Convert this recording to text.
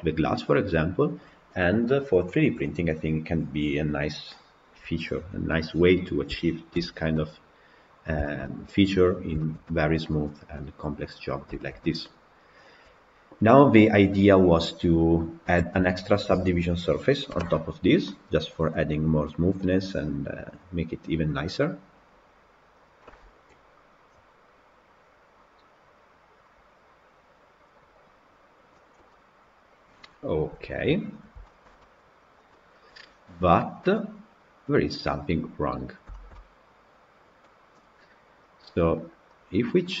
the glass, for example. And for 3D printing, I think it can be a nice feature, a nice way to achieve this kind of feature in very smooth and complex geometry like this. Now the idea was to add an extra subdivision surface on top of this, just for adding more smoothness and make it even nicer. Okay, but there is something wrong. So if we